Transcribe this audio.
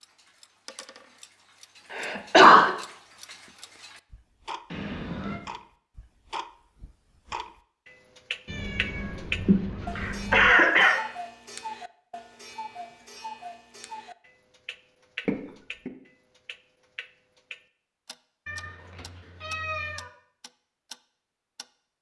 (no speech)